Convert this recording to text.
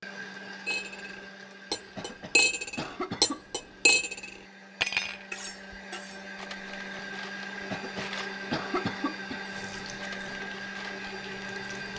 (no speech)